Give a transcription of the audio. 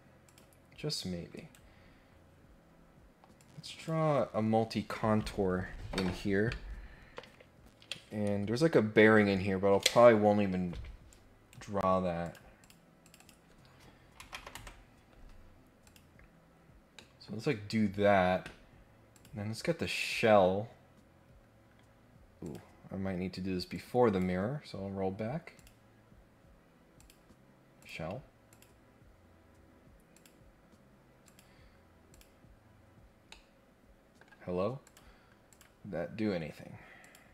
Just maybe. Let's draw a multi-contour in here. And there's like a bearing in here, but I probably won't even draw that. So let's like do that. And then let's get the shell. Ooh, I might need to do this before the mirror, so I'll roll back. Shell. Hello? Did that do anything?